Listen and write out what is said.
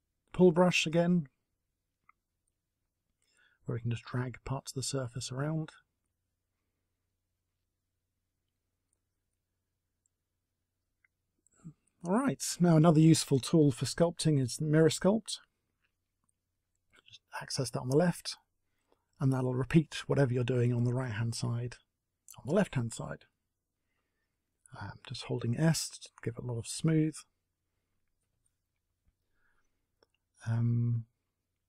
pull brush again, where we can just drag parts of the surface around. Alright, now another useful tool for sculpting is Mirror Sculpt. Just access that on the left, and that'll repeat whatever you're doing on the right hand side on the left hand side. Just holding S to give it a lot of smooth.